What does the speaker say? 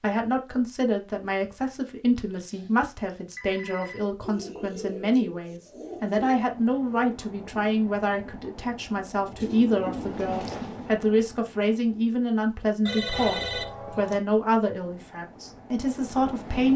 I had not considered that my excessive intimacy must have its danger of ill consequence in many ways, and that I had no right to be trying whether I could attach myself to either of the girls, at the risk of raising even an unpleasant report, were there no other ill effects. It is a sort of pain